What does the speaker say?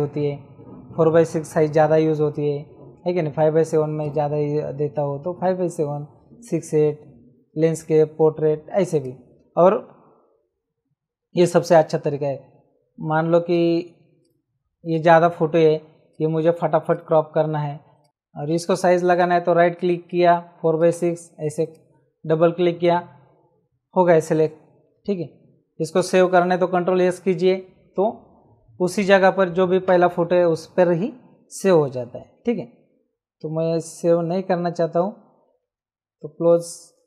होती है, 4/6 साइज ज़्यादा यूज़ होती है कि नहीं, 5/7 में ज़्यादा देता हो तो 5/7, 6/8, लैंडस्केप, पोर्ट्रेट, ऐसे भी। और ये सबसे अच्छा तरीका है। मान लो कि ये ज़्यादा फ़ोटो है, ये मुझे फटाफट क्रॉप करना है और इसको साइज़ लगाना है, तो राइट क्लिक किया, 4/6 ऐसे डबल क्लिक किया, हो गया सेलेक्ट, ठीक है। इसको सेव करना है तो Ctrl+S कीजिए, तो उसी जगह पर जो भी पहला फ़ोटो है उस पर ही सेव हो जाता है, ठीक है। तो मैं सेव नहीं करना चाहता हूँ तो क्लोज